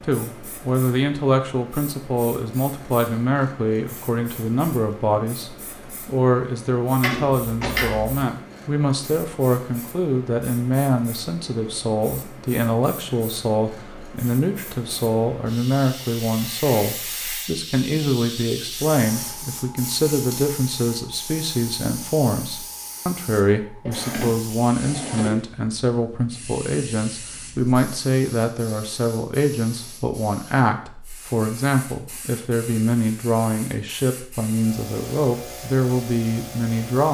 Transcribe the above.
2. Whether the intellectual principle is multiplied numerically according to the number of bodies, or is there one intelligence for all men? We must therefore conclude that in man the sensitive soul, the intellectual soul, and the nutritive soul are numerically one soul. This can easily be explained if we consider the differences of species and forms. On the contrary, we suppose one instrument and several principal agents. We might say that there are several agents, but one act. For example, if there be many drawing a ship by means of a rope, there will be many drawing